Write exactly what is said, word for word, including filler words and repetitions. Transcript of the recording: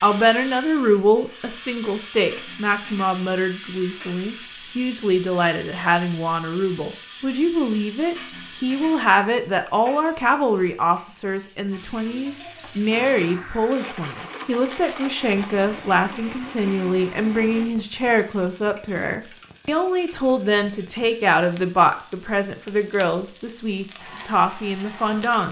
I'll bet another ruble a single steak, Maximov muttered gleefully, hugely delighted at having won a ruble. Would you believe it? He will have it that all our cavalry officers in the twenties married Polish women. He looked at Grushenka, laughing continually and bringing his chair close up to her. He only told them to take out of the box the present for the girls, the sweets, the toffee, and the fondant.